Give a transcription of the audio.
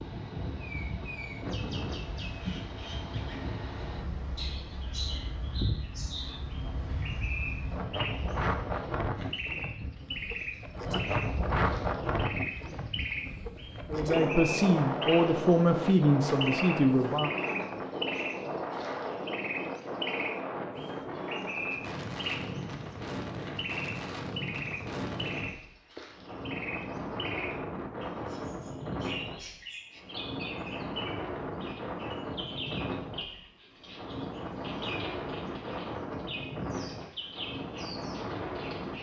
As I perceive all the former feelings of the city were back.